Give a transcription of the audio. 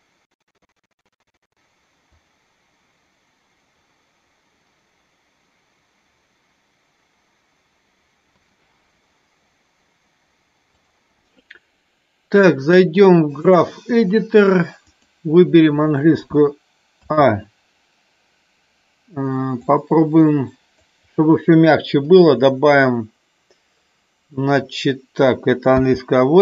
Так, зайдем в Graph Editor, выберем английскую А. Попробуем, чтобы все мягче было, добавим, значит, так, это английская.